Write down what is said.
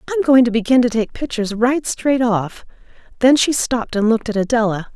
I'm going to begin to take pictures right straight off." Then she stopped and looked at Adela.